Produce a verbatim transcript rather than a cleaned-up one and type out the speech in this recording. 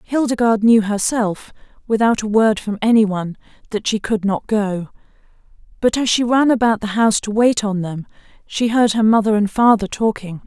Hildegard knew herself, without a word from anyone, that she could not go. But as she ran about the house to wait on them, she heard her mother and father talking.